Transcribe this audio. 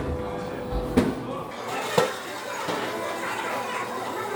(no speech)